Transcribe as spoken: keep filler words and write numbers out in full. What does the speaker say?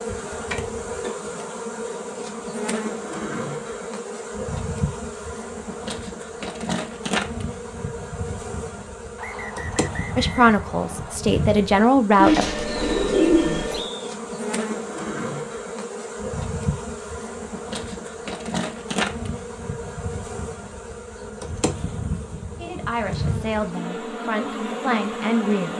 British chronicles state that a general rout of Irish assailed them, front, flank, and rear.